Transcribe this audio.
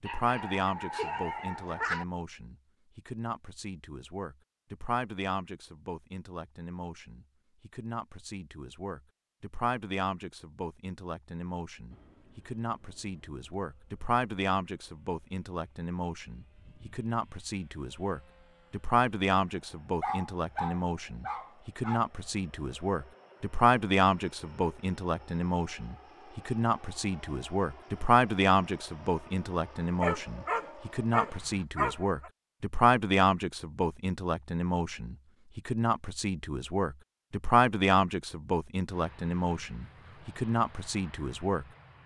Deprived of the objects of both intellect and emotion, he could not proceed to his work. Deprived of the objects of both intellect and emotion, he could not proceed to his work. Deprived of the objects of both intellect and emotion, he could not proceed to his work. Deprived of the objects of both intellect and emotion, he could not proceed to his work. Deprived of the objects of both intellect and emotion, he could not proceed to his work. Deprived of the objects of both intellect and emotion, he could not proceed to his work. Deprived of the objects of both intellect and emotion, he could not proceed to his work. Deprived of the objects of both intellect and emotion, he could not proceed to his work. Deprived of the objects of both intellect and emotion, he could not proceed to his work.